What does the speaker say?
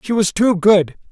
He was too good.